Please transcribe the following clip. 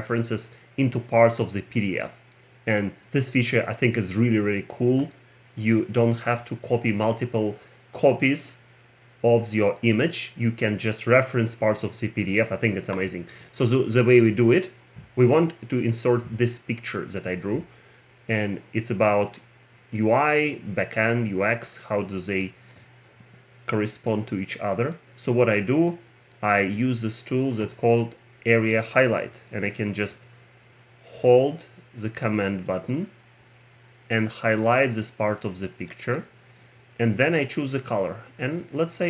references into parts of the PDF. And this feature I think is really, really cool. You don't have to copy multiple copies of your image. You can just reference parts of the PDF. I think it's amazing. So the way we do it, we want to insert this picture that I drew, and it's about UI, backend, UX, how do they correspond to each other. So what I do, I use this tool that's called Area Highlight, and I can just hold the command button and highlight this part of the picture, and then I choose the color, and let's say